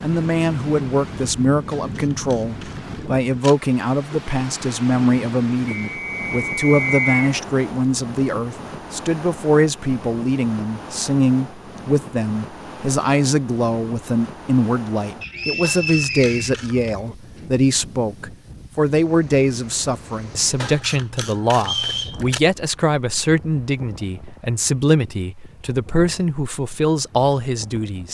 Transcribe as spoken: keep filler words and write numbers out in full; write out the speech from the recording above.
and the man who had worked this miracle of control by evoking out of the past his memory of a meeting with two of the vanished great ones of the earth, stood before his people, leading them, singing with them, his eyes aglow with an inward light. It was of his days at Yale that he spoke, for they were days of suffering. Subjection to the law, we yet ascribe a certain dignity and sublimity to the person who fulfills all his duties.